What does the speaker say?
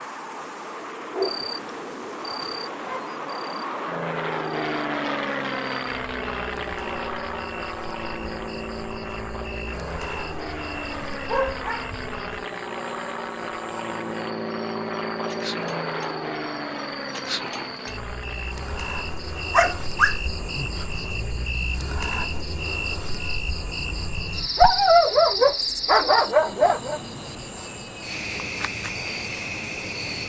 (no speech)